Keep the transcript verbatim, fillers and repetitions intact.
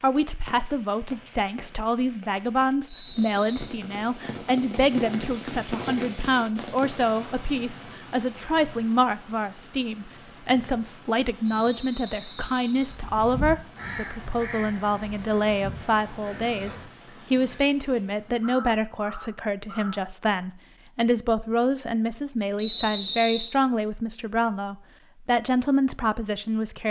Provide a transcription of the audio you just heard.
Are we to pass a vote of thanks to all these vagabonds, male and female, and beg them to accept a hundred pounds, or so, apiece, as a trifling mark of our esteem, and some slight acknowledgment of their kindness to Oliver? The proposal involving a delay of five whole days. He was fain to admit that no better course occurred to him just then, and as both Rose and Missus Maylie sided very strongly with Mr. Brownlow, that gentleman's proposition was carried